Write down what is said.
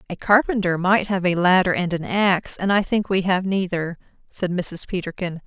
"A carpenter might have a ladder and an axe, and I think we have neither," said Mrs. Peterkin.